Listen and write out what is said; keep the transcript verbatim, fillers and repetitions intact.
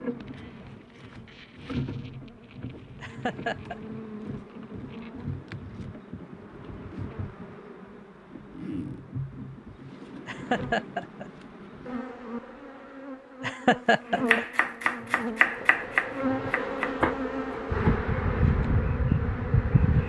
(no speech)